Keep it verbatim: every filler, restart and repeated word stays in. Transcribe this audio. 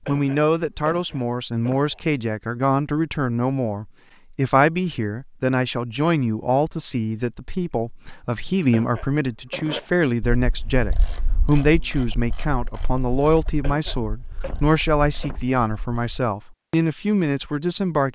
when we know that Tardos Mors and Mors Kajak are gone to return no more, if I be here, then I shall join you all to see that the people of Helium are permitted to choose fairly their next Jeddak. Whom they choose may count upon the loyalty of my sword, nor shall I seek the honor for myself. In a few minutes we're disembarking